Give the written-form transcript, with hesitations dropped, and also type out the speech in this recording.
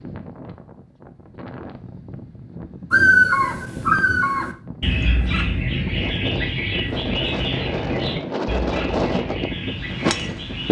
(no speech)